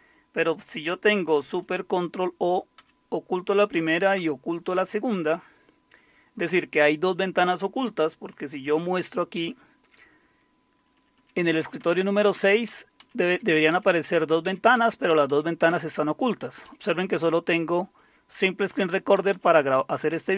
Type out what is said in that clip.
Pero si yo tengo super control O, oculto la primera y oculto la segunda, es decir que hay dos ventanas ocultas, porque si yo muestro aquí en el escritorio número 6 deberían aparecer dos ventanas, pero las dos ventanas están ocultas. Observen que solo tengo Simple Screen Recorder para hacer este video.